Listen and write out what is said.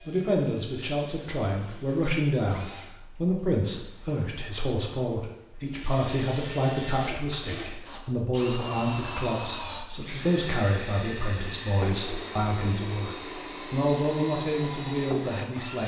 The defenders, with shouts of triumph, were rushing down when the prince urged his horse forward. Each party had a flag attached to a stick, and the boys were armed with clubs, such as those carried by the apprentice boys. Falcons were, and although not able to wield the heavy sleigh